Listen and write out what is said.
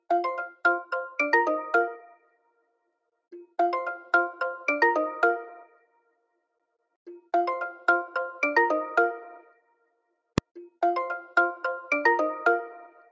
(no speech)